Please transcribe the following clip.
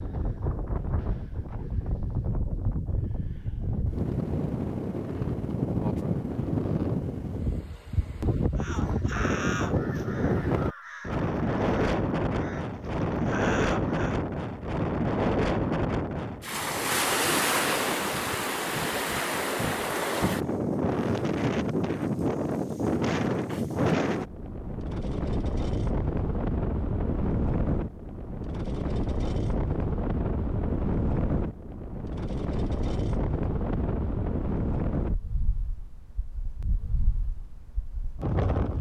(no speech)